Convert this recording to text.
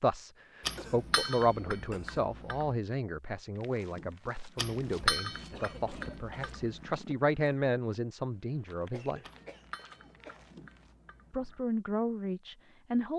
Thus spoke Robin Hood to himself, all his anger passing away like a breath from the window pane, the thought that perhaps his trusty right-hand man was in some danger of his life. Prosper and grow rich, and hold